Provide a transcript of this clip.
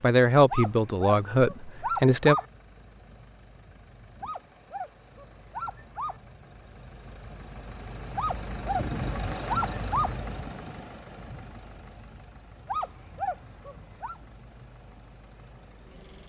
By their help, he built a log hut and established.